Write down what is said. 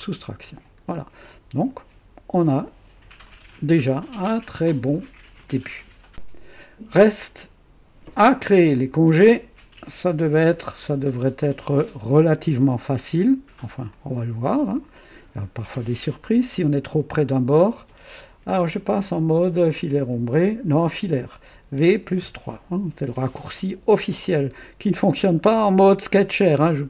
soustraction. Voilà. Donc, on a déjà un très bon début. Reste à créer les congés. Ça devrait être relativement facile. Enfin, on va le voir. Hein. Il y a parfois des surprises si on est trop près d'un bord. Alors, je passe en mode filaire ombré. Non, filaire. V plus 3. Hein. C'est le raccourci officiel qui ne fonctionne pas en mode sketcher. Hein. Je